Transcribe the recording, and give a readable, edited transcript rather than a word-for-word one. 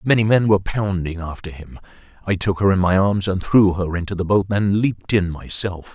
Many men were pounding after him. I took her in my arms and threw her into the boat, then leaped in myself.